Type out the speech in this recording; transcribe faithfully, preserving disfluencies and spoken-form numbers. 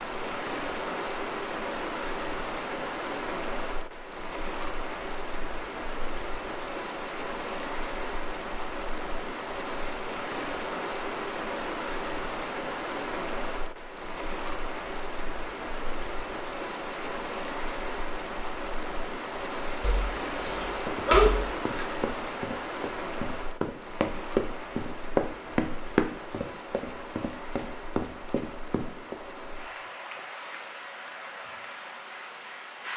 (no speech)